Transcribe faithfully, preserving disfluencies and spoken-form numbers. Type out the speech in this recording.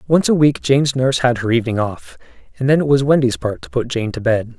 Once a week, Jane's nurse had her evening off, and then it was Wendy's part to put Jane to bed.